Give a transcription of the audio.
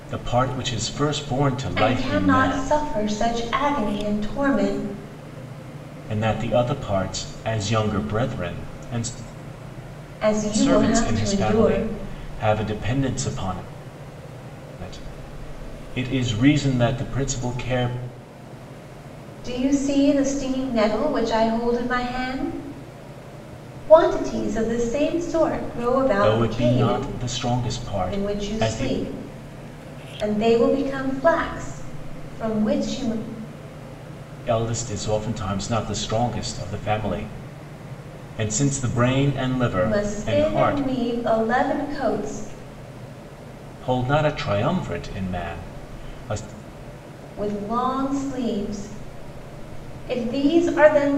the part which is first born to life and cannot suffer such agony and torment. And that the other parts, as younger brethren and servants in his family, have a dependence upon it. It is reason that the principal care... Do you see the stinging nettle which I hold in my hand? Quantities of the same sort grow about the cave, though it be not the strongest part, in which you sleep, and they will become flax, from which you... Eldest is oftentimes not the strongest of the family, and since the brain and liver and heart and weave 11 coats, hold not a triumvirate in man, with long sleeves. If these are then